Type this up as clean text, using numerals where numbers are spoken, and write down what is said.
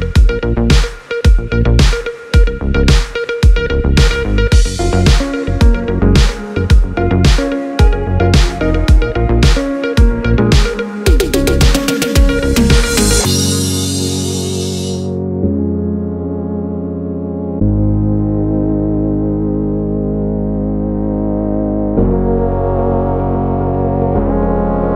(no speech)